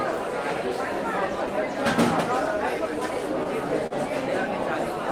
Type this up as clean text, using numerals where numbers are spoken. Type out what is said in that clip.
(no speech)